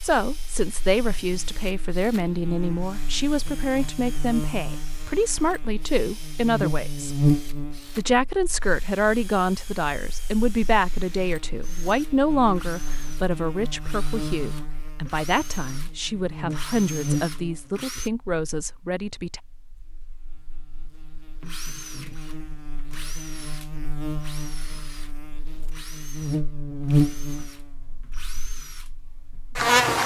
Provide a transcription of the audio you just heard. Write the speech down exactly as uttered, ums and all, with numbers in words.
So, since they refused to pay for their mending anymore, she was preparing to make them pay. Pretty smartly, too, in other ways. The jacket and skirt had already gone to the dyers and would be back in a day or two, white no longer, but of a rich purple hue. And by that time, she would have hundreds of these little pink roses ready to be taken.